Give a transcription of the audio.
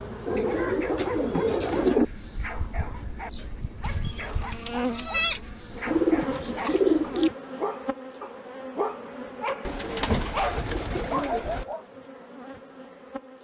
(no speech)